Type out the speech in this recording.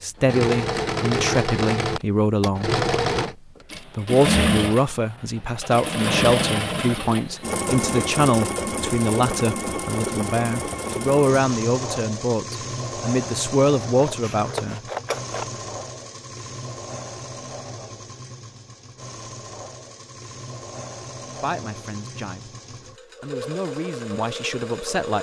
Steadily, intrepidly, he rode along. The water grew rougher as he passed out from the shelter of Blue Point into the channel between the latter and Little Bear, to row around the overturned boat amid the swirl of water about her. Despite my friend's jibe, and there was no reason why she should have upset like